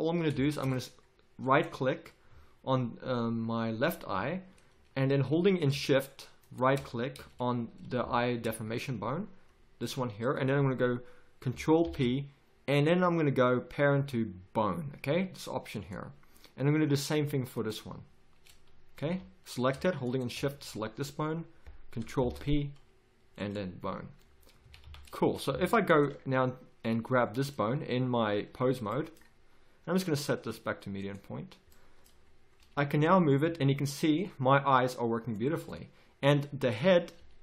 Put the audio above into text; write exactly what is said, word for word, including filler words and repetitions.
all I'm going to do is I'm going to right click on um, my left eye, and then holding in shift, right click on the eye deformation bone, this one here, and then I'm going to go control P, and then I'm going to go parent to bone, okay, this option here, and I'm going to do the same thing for this one. Okay, select it, holding in shift, select this bone, control P, and then bone. Cool. So if I go now and grab this bone in my pose mode, I'm just going to set this back to median point. I can now move it, and you can see my eyes are working beautifully, and the head